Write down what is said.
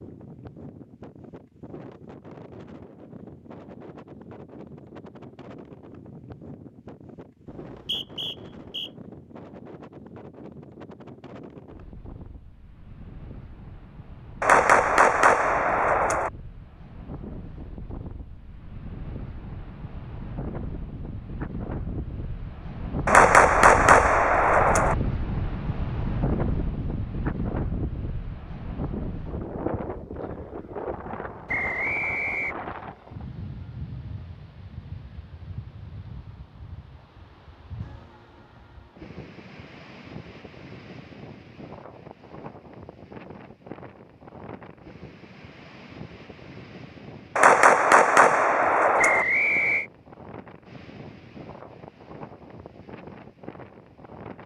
(no speech)